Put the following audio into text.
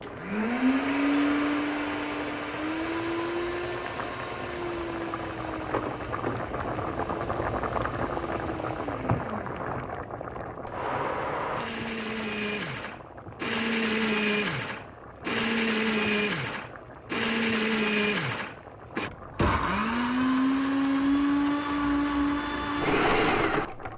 (no speech)